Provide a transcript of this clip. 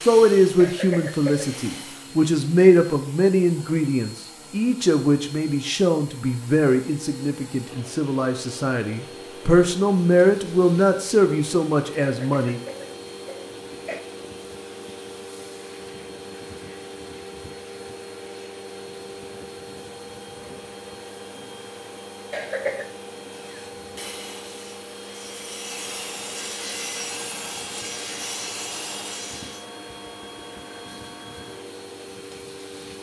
So it is with human felicity, which is made up of many ingredients, each of which may be shown to be very insignificant in civilized society. Personal merit will not serve you so much as money.